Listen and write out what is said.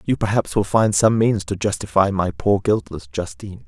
You perhaps will find some means to justify my poor guiltless Justine.